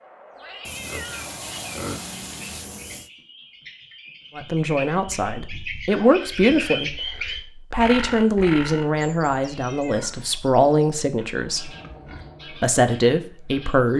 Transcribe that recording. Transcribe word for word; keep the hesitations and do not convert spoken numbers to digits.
Let them join outside. It works beautifully. Patty turned the leaves and ran her eyes down the list of sprawling signatures. A sedative, a purge,